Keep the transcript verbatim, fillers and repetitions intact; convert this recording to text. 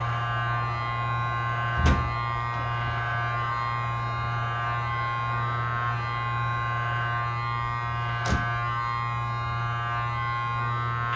(no speech)